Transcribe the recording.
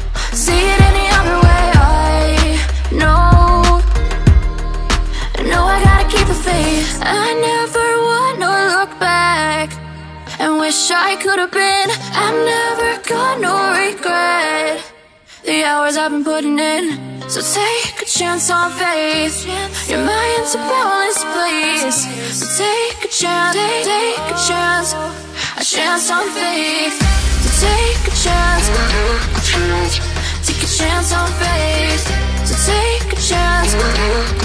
See it any other way, I know I gotta keep the faith. I never wanna look back and wish I could've been. I've never got no regret the hours I've been putting in. So take a chance on faith. Your mind's a boundless place. So take a chance, take a chance on faith. So take a chance, take a chance on faith. So take a chance.